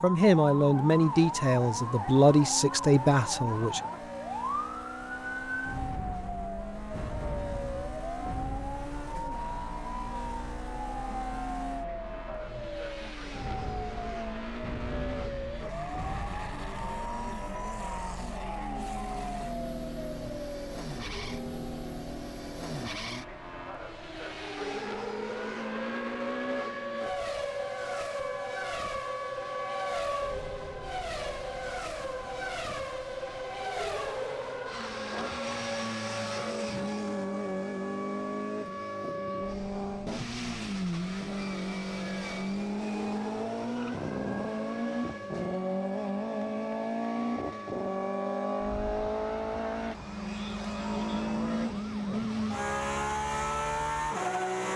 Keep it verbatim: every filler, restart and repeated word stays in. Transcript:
From him I learned many details of the bloody six-day battle which